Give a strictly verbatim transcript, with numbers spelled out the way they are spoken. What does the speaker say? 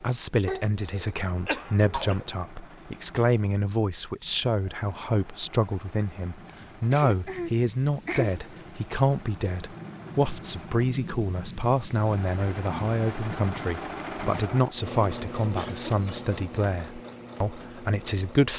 As Spilett ended his account, Neb jumped up, exclaiming in a voice which showed how hope struggled within him, "No, he is not dead! He can't be dead!" Wafts of breezy coolness passed now and then over the high open country, but did not suffice to combat the sun's steady glare. "And it is a good